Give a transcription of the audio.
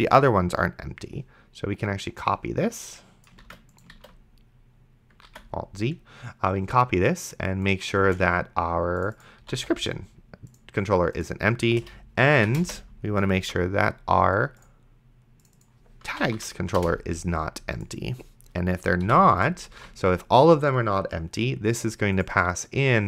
the other ones aren't empty. So we can actually copy this. Alt-Z. We can copy this and make sure that our description controller isn't empty. And we want to make sure that our tags controller is not empty. And if they're not, so if all of them are not empty, this is going to pass in